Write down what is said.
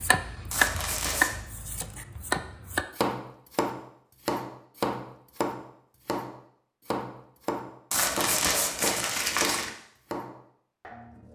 (no speech)